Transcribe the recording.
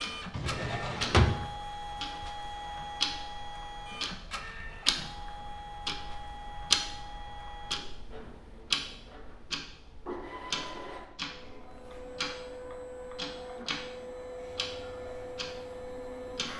(no speech)